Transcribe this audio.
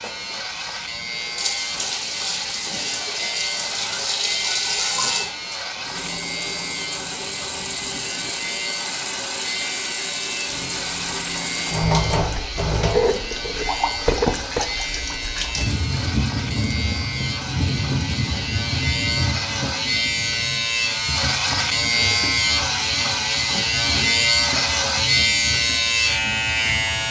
(no speech)